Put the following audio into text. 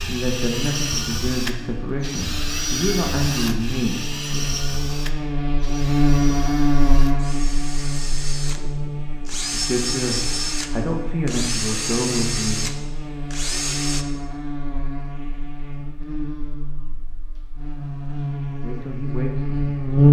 let the message be filled with separation. You're not angry with me. Sister, I don't feel that you will go with me.